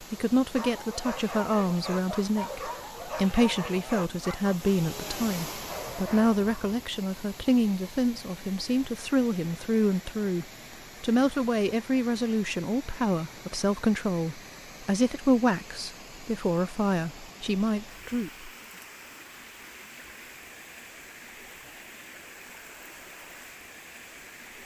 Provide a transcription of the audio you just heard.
He could not forget the touch of her arms around his neck, impatiently felt as it had been at the time, but now the recollection of her clinging defence of him seemed to thrill him through and through, to melt away every resolution, all power of self-control, as if it were wax before a fire. She might droop.